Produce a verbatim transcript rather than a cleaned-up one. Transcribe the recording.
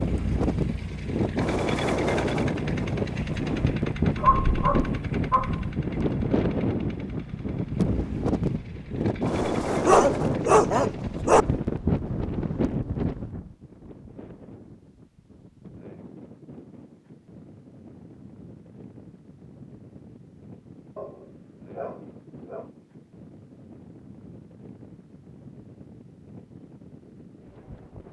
(no speech)